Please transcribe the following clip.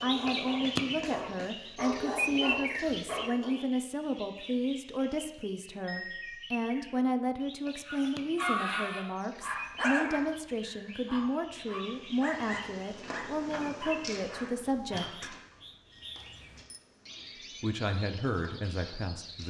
I had only to look at her and could see in her face when even a syllable pleased or displeased her. And when I led her to explain the reason of her remarks, no demonstration could be more true, more accurate, or more appropriate to the subject. Which I had heard as I passed